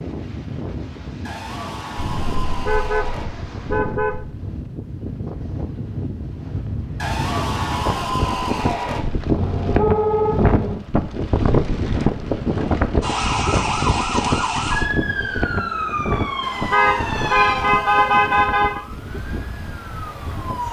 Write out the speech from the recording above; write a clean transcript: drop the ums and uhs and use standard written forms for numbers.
(no speech)